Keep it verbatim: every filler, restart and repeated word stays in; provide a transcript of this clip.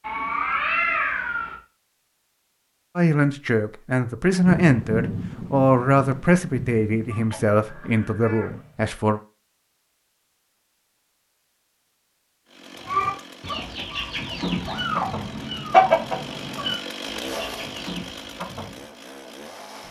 Silent jerk, and the prisoner entered, or rather precipitated himself into the room. As for